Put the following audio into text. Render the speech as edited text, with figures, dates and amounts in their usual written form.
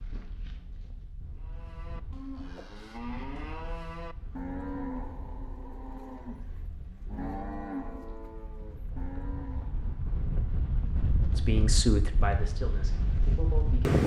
It's being soothed by the stillness. People won't be getting